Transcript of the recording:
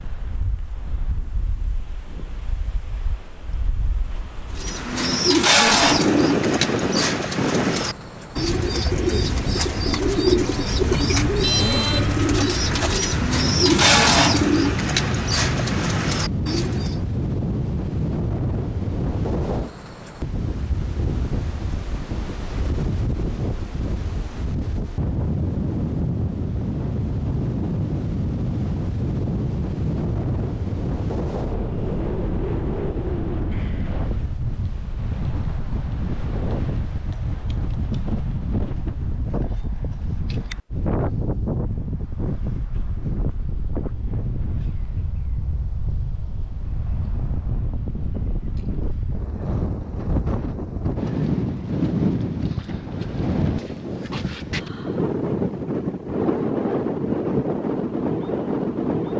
(no speech)